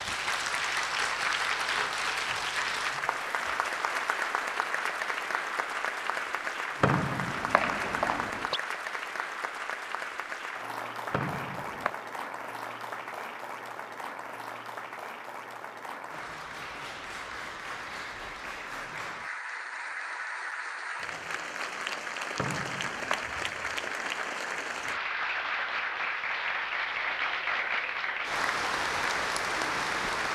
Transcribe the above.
(no speech)